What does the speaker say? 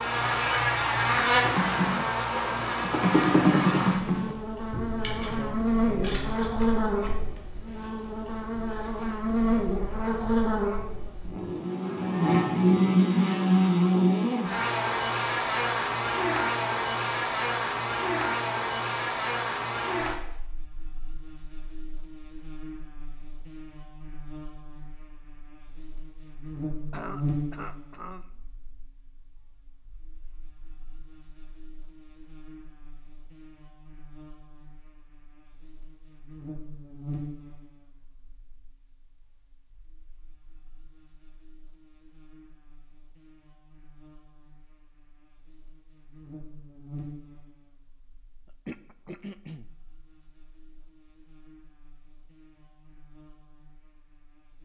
(no speech)